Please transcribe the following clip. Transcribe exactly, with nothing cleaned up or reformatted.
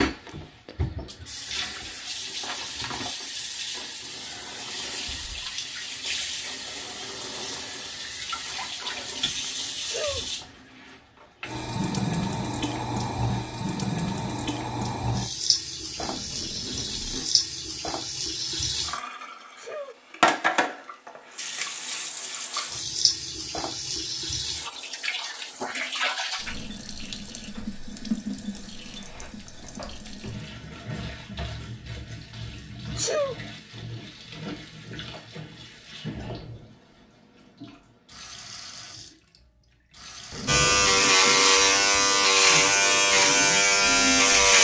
(no speech)